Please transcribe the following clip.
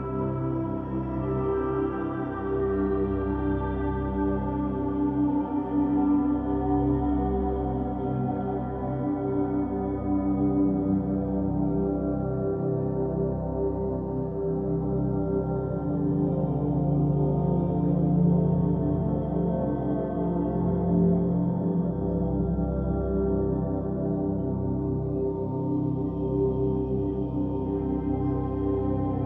(no speech)